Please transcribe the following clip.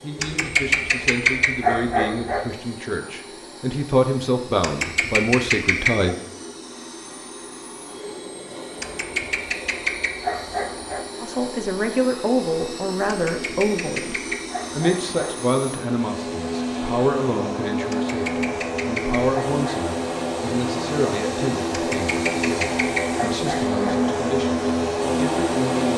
He deemed the bishops essential to the very being of the Christian Church, and he thought himself bound by more sacred ties. The apostle is a regular oval, or rather ovally. Amidst such violent animosities, power alone can ensure safety, and the power of one side is necessarily attended with danger. Insisting on such conditions, different